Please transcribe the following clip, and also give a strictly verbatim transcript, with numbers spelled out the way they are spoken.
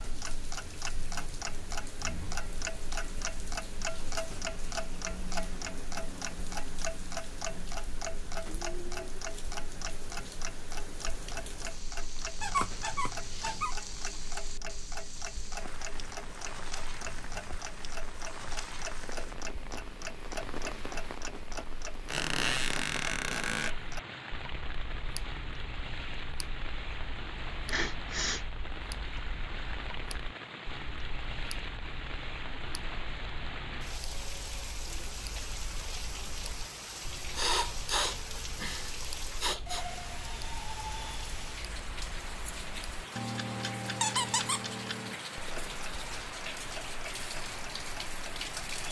(no speech)